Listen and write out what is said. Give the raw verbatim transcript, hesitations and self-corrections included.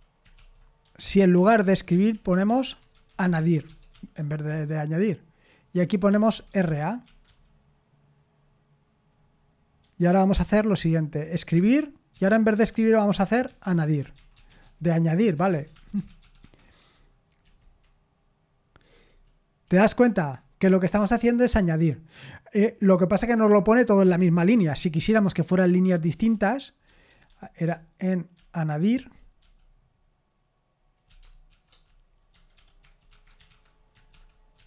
si en lugar de escribir ponemos añadir en vez de, de añadir. Y aquí ponemos R A. Y ahora vamos a hacer lo siguiente, escribir, y ahora en vez de escribir vamos a hacer añadir. De añadir, ¿vale? ¿Te das cuenta? Que lo que estamos haciendo es añadir. Eh, lo que pasa es que nos lo pone todo en la misma línea. Si quisiéramos que fueran líneas distintas, era en añadir.